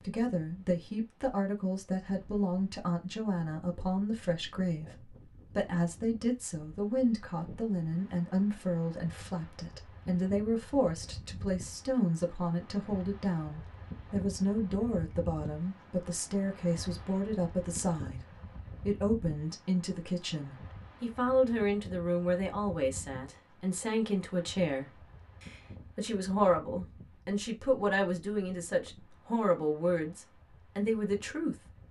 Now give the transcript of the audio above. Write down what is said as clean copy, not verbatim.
Together they heaped the articles that had belonged to Aunt Joanna upon the fresh grave. But as they did so, the wind caught the linen and unfurled and flapped it, and they were forced to place stones upon it to hold it down. There was no door at the bottom, but the staircase was boarded up at the side. It opened into the kitchen. He followed her into the room where they always sat, and sank into a chair. But she was horrible, and she put what I was doing into such horrible words, and they were the truth.